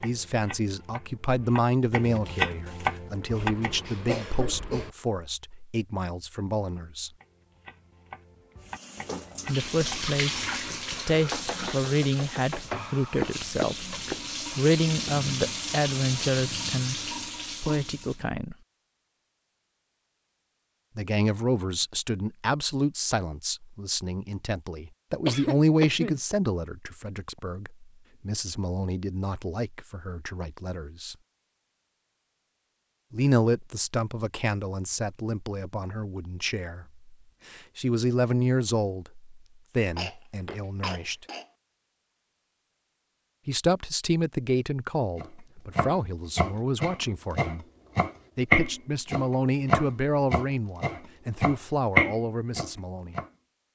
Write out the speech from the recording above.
These fancies occupied the mind of the mail carrier until he reached the big post oak forest 8 miles from Moliners. In the first place, the taste for reading had rooted itself. Reading of the adventurous and poetical kind. The gang of rovers stood in absolute silence, listening intently. That was the only way she could send a letter to Fredericksburg. Mrs. Maloney did not like for her to write letters. Lena lit the stump of a candle and sat limply upon her wooden chair. She was 11 years old, thin and ill-nourished. He stopped his team at the gate and called, but Frau Hildesmuller was watching for him. They pitched Mr. Maloney into a barrel of rainwater and threw flour all over Mrs. Maloney.